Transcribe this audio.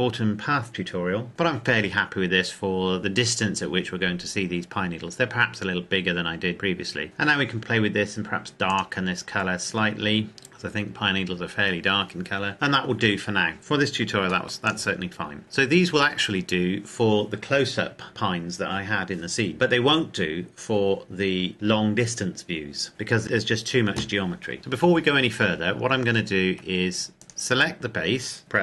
autumn path tutorial, but I'm fairly happy with this for the distance at which we're going to see these pine needles. They're perhaps a little bigger than I did previously. And now we can play with this and perhaps darken this colour slightly, because I think pine needles are fairly dark in colour, and that will do for now. For this tutorial that's certainly fine. So these will actually do for the close-up pines that I had in the scene, but they won't do for the long distance views because there's just too much geometry. So before we go any further, what I'm going to do is select the base, press